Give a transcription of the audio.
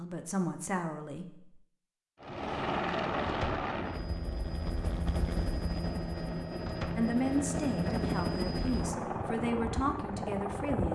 but somewhat sourly. And the men stayed and held their peace, for they were talking together freely